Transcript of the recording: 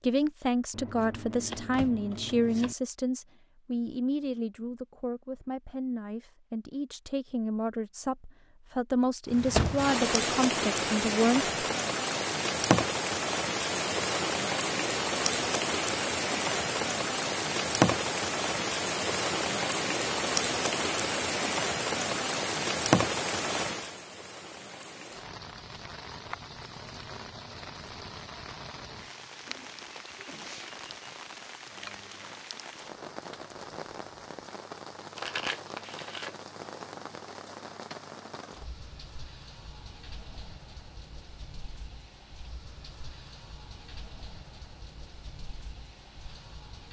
Giving thanks to God for this timely and cheering assistance, we immediately drew the cork with my penknife, and each, taking a moderate sup, felt the most indescribable comfort and the warmth.